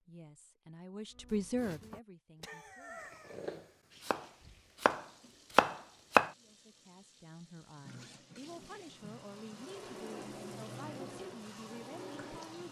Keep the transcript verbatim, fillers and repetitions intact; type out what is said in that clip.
Yes, and I wish to preserve everything concerning. Elsa cast down her eyes. We will punish her or leave me to do it, else I will certainly be revenged upon you